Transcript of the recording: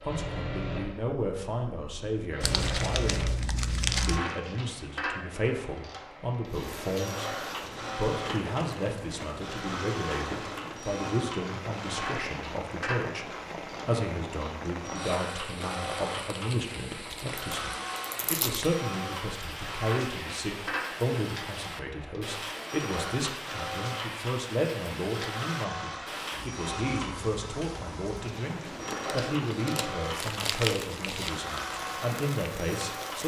Consequently, we know we're find our Saviour requiring to be administered to the faithful under both forms, but he has left this matter to be regulated by the wisdom and discretion of the Church, as he has done with regard to the manner of administering baptism. It was certainly the custom to carry to the sick only the consecrated host. It was this chaplain who first led my Lord to Newmarket. It was he who first taught my Lord to drink, that he relieved her from the color of Methodism, and in their place, so